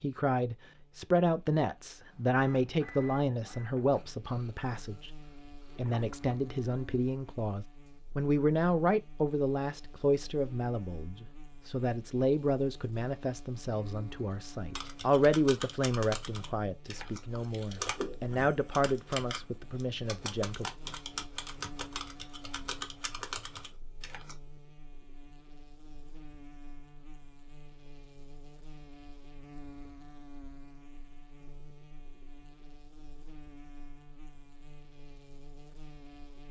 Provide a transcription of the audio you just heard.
he cried. "Spread out the nets, that I may take the lioness and her whelps upon the passage," and then extended his unpitying claws. When we were now right over the last cloister of Malebolge, so that its lay brothers could manifest themselves unto our sight, already was the flame erecting quiet to speak no more, and now departed from us with the permission of the gentle.